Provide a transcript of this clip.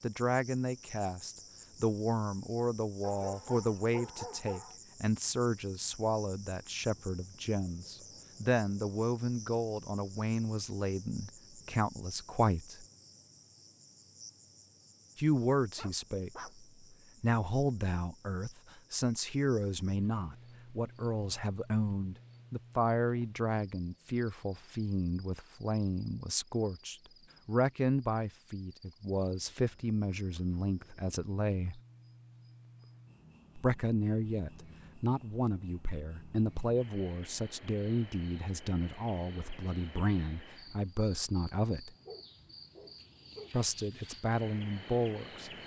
the dragon they cast, the worm o'er the wall for the wave to take, and surges swallowed that shepherd of gems. Then the woven gold on a wain was laden, countless quite. Few words he spake. Now hold thou, earth, since heroes may not what earls have owned. The fiery dragon, fearful fiend with flame, was scorched. Reckoned by feet it was 50 measures in length as it lay. Breca ne'er yet, not one of you pair, in the play of war such daring deed has done it all with bloody brand. I boast not of it. Trusted its battling bulwarks,